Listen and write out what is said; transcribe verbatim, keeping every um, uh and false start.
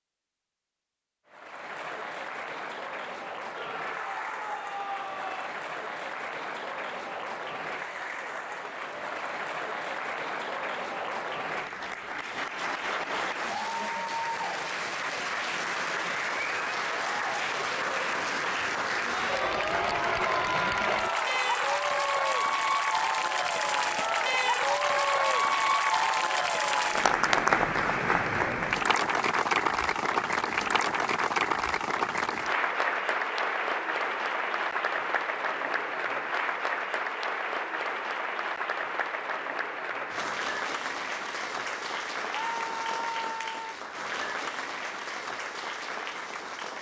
(no speech)